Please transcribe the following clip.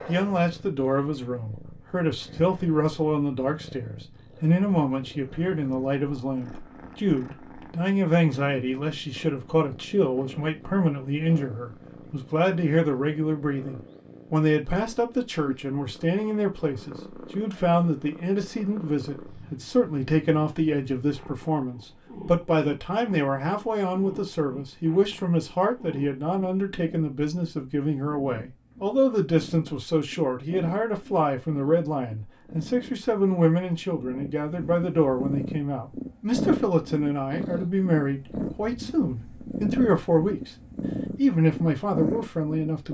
He unlatched the door of his room, heard a stealthy rustle on the dark stairs, and in a moment she appeared in the light of his lamp. Jude, dying of anxiety lest she should have caught a chill which might permanently injure her, was glad to hear the regular breathing. When they had passed up the church and were standing in their places, Jude found that the antecedent visit had certainly taken off the edge of this performance; but by the time they were halfway on with the service he wished from his heart that he had not undertaken the business of giving her away. Although the distance was so short, he had hired a fly from the Red Lion, and 6 or 7 women and children had gathered by the door when they came out. "Mr. Phillotson and I are to be married quite soon, in 3 or 4 weeks. Even if my father were friendly enough to